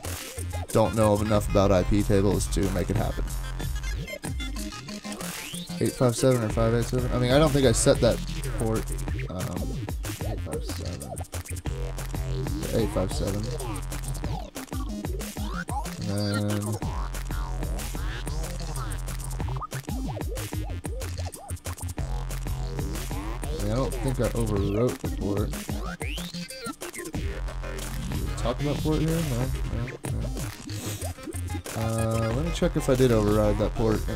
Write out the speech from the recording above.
don't know enough about IP tables to make it happen. 857 or 587? I mean, I don't think I set that port. 857. And then I don't think I overwrote the port. Talk about port here? No. Let me check if I did override that port.